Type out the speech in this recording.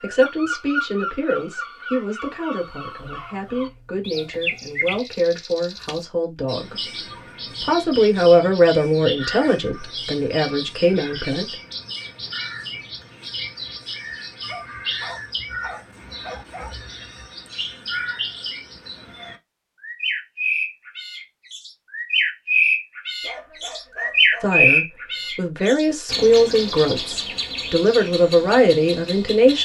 Except in speech and appearance, he was the counterpart of a happy, good-natured, and well-cared-for household dog. Possibly, however, rather more intelligent than the average canine pet. Sire, with various squeals and grunts, delivered with a variety of intonations.